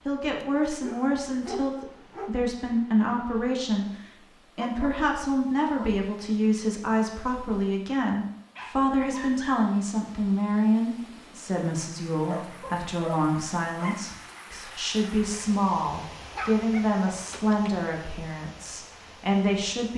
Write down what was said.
He'll get worse and worse until there's been an operation, and perhaps he'll never be able to use his eyes properly again. Father has been telling me something, Marion, said Mrs. Yule after a long silence. Should be small, giving them a slender appearance, and they should be